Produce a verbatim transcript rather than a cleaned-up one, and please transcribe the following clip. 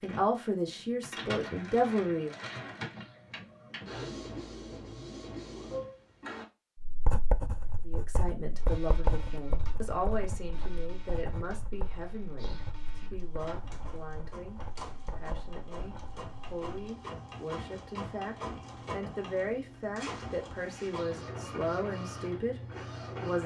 and all for the sheer sport and devilry. The excitement, the love of the thing. It has always seemed to me that it must be heavenly to be loved blindly, passionately, wholly, worshipped in fact, and the very fact that Percy was slow and stupid was